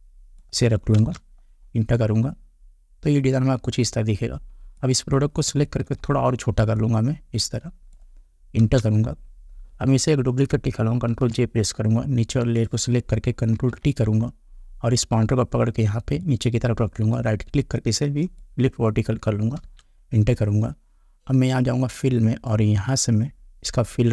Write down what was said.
इसे रख लूँगा, इंटर करूँगा तो ये डिज़ाइन में कुछ इस तरह दिखेगा। अब इस प्रोडक्ट को सिलेक्ट करके थोड़ा और छोटा कर लूँगा मैं, इस तरह इंटर करूँगा। अब मैं इसे एक डुप्लीकेट निकालूँगा, Ctrl+J प्रेस करूँगा, नीचे वाले लेयर को सिलेक्ट करके Ctrl+T करूँगा और इस पॉइंटर को पकड़ के यहाँ पे नीचे की तरफ रख लूँगा। राइट क्लिक करके इसे भी लिफ्ट वर्टिकल कर लूँगा, इंटर करूँगा। अब मैं यहाँ जाऊँगा फिल में और यहाँ से मैं इसका फिल